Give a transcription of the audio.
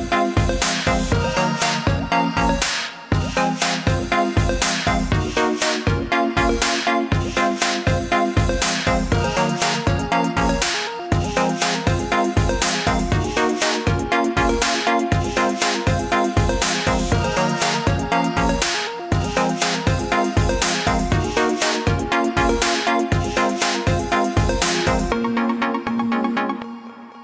(no speech)